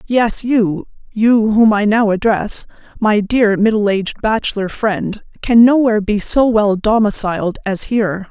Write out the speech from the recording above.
Yes, you whom I now address, my dear middle-aged bachelor friend, can nowhere be so well domiciled as here.